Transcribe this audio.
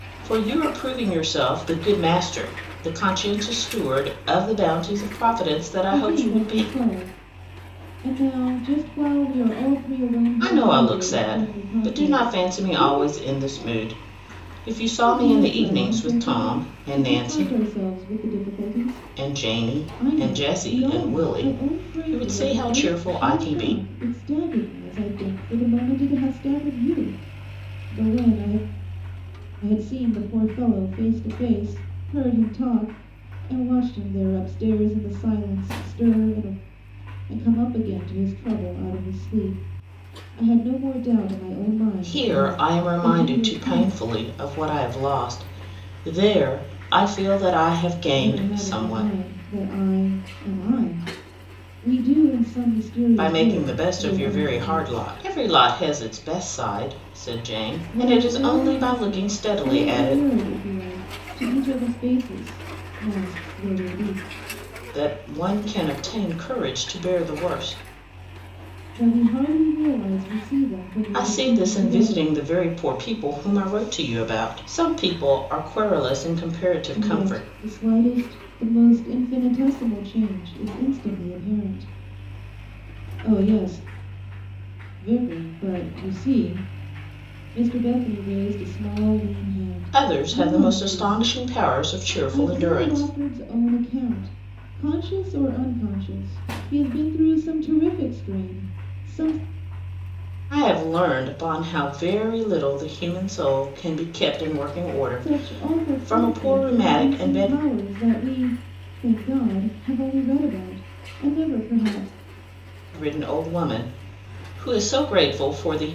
For you are proving yourself the good master, the conscientious steward of the bounties of Providence that I hoped you would be. I know I look sad, but do not fancy me always in this mood. If you saw me in the evenings with Tom and Nancy and Janie and Jessie and Willie, you would see how cheerful I can be. But when I had seen the poor fellow face to face, heard him talk, and watched him there upstairs in the silence stir and come up again to his trouble out of his sleep, I had no more doubt in my own mind. Here I am reminded too painfully of what I have lost. There I feel that I have gained somewhat. We do in some mysterious by making the best of your very hard lot. Every lot has its best side, said Jane, and it is only by looking steadily at it that one can obtain courage to bear the worst. I see this in visiting the very poor people whom I wrote to you about. Some people are querulous in comparative comfort. The slightest, the most infinitesimal change is instantly apparent. Oh, yes, very, but you see, Mr. Bethany raised a small, lean hand. Others have the most astonishing powers of cheerful endurance. On Walford's own account, conscious or unconscious, he has been through some terrific strain. I have learned upon how very little the human soul can be kept in working order from a poor rheumatic and bed powers that we, thank God, have only read about, and never perhaps ridden old woman who is so grateful for the